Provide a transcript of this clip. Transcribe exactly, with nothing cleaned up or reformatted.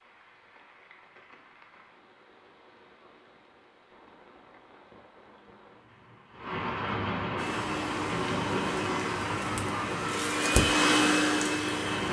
(no speech)